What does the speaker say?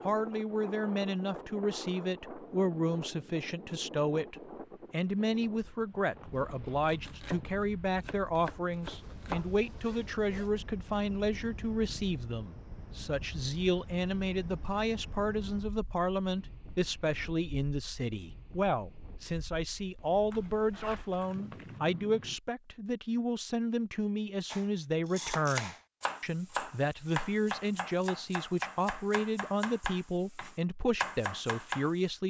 hardly were there men enough to receive it, or room sufficient to stow it; and many with regret were obliged to carry back their offerings, and wait till the treasurers could find leisure to receive them. Such zeal animated the pious partisans of the Parliament, especially in the city. Well, since I see all the birds are flown, I do expect that you will send them to me as soon as they return. That the fears and jealousies which operated on the people, and pushed them so furiously